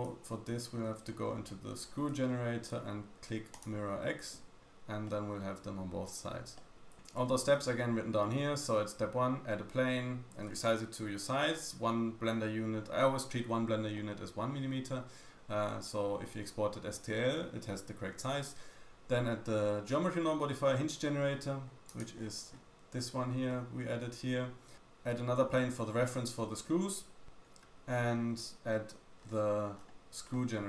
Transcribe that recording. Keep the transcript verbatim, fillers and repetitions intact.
for this we'll have to go into the screw generator and click mirror X, and then we'll have them on both sides. All those steps again written down here. So it's step one, add a plane and resize it to your size. One blender unit, I always treat one blender unit as one millimeter. Uh, so if you export it as T L, it has the correct size. Then at the geometry norm modifier hinge generator, which is this one here, we added here. Add another plane for the reference for the screws, and add the screw generator.